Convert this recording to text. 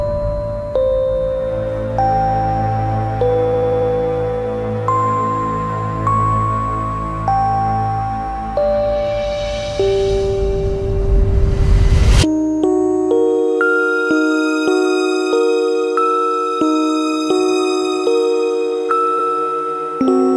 (no speech)